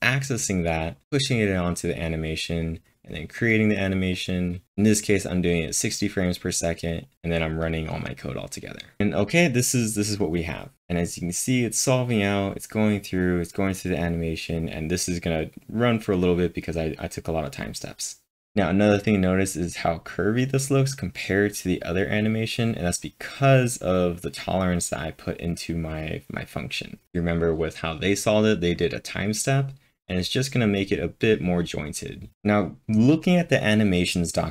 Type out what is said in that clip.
accessing that, pushing it onto the animation, and then creating the animation. In this case, I'm doing it 60 frames per second, and then I'm running all my code all together. And okay, this is what we have. And as you can see, it's solving out, it's going through the animation, and this is gonna run for a little bit because I took a lot of time steps. Now, another thing to notice is how curvy this looks compared to the other animation, and that's because of the tolerance that I put into my function. You remember with how they solved it, they did a time step, and it's just going to make it a bit more jointed. Now, looking at the animations document,